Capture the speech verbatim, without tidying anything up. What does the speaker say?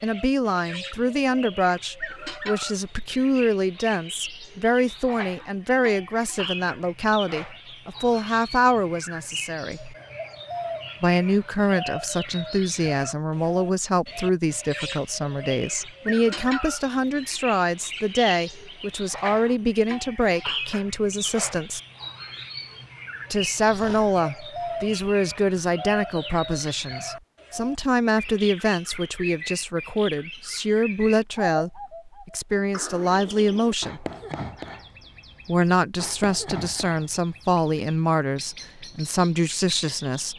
in a beeline through the underbrush, which is peculiarly dense, very thorny, and very aggressive in that locality. A full half hour was necessary. By a new current of such enthusiasm, Romola was helped through these difficult summer days. When he had compassed a hundred strides, the day, which was already beginning to break, came to his assistance. To Savonarola, these were as good as identical propositions. Some time after the events which we have just recorded, Sieur Boulatruelle experienced a lively emotion. We're not distressed to discern some folly in martyrs, and some judiciousness